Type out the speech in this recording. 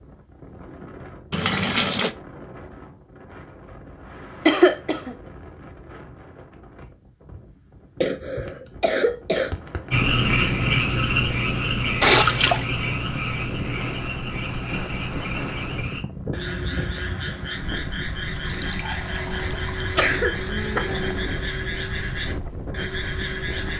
(no speech)